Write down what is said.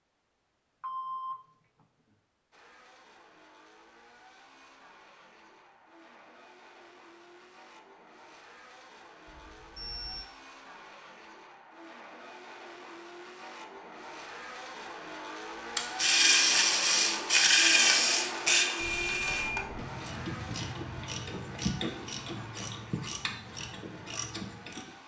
(no speech)